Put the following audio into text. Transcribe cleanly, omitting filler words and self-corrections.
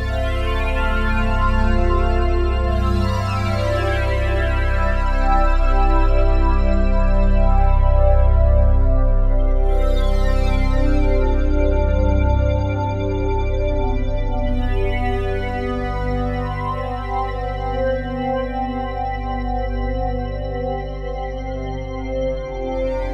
(no speech)